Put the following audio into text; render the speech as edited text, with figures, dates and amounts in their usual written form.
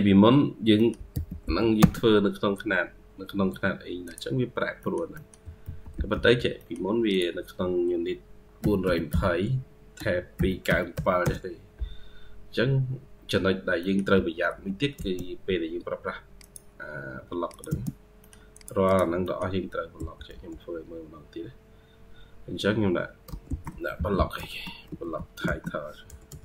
vì món những năng dịch thơ được không khăn ấy là chẳng biết bạc luôn cái bắt tới chạy vì món vì được không nhiều nít buồn rồi thấy thẹp bị càng vào đây thì chẳng cho nên đại dương trời bị giảm mình tiếc thì về đại dương bắp ra lọc được rồi năng rõ dương trời lọc chạy em phơi mưa đầu tiên chắc như là bắp lọc thay thở